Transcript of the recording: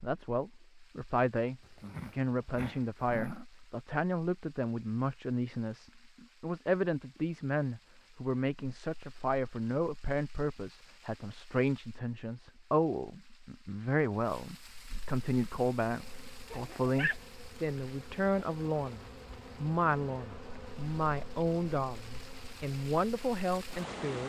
"That's well," replied they, again replenishing the fire. D'Artagnan looked at them with much uneasiness. It was evident that these men, who were making such a fire for no apparent purpose, had some strange intentions. "Oh, very well," continued Colbert, thoughtfully. "Then the return of Lorna, my own darling, in wonderful health and spirits,